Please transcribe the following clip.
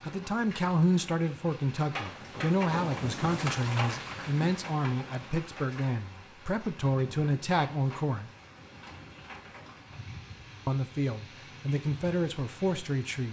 At the time Calhoun started for Kentucky, General Halleck was concentrating his immense army at Pittsburg Landing, preparatory to an attack on Corinth. On the field, and the Confederates were forced to retreat.